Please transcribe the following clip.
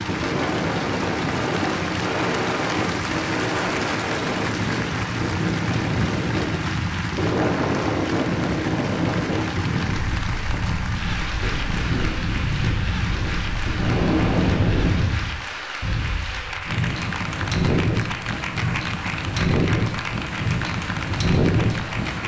(no speech)